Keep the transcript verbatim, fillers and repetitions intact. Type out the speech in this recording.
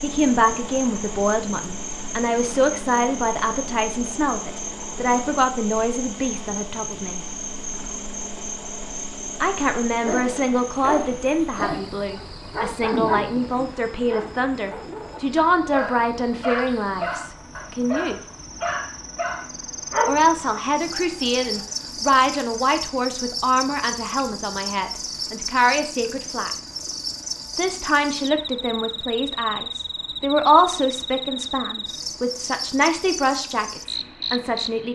He came back again with the boiled mutton, and I was so excited by the appetizing smell of it that I forgot the noise of the beast that had toppled me. I can't remember a single cloud that dimmed the happy blue, a single lightning bolt or peal of thunder to daunt our bright unfearing lives. Can you? Or else I'll head a crusade and ride on a white horse with armour and a helmet on my head, and carry a sacred flag. This time she looked at them with pleased eyes. They were all so spick and span, with such nicely brushed jackets and such neatly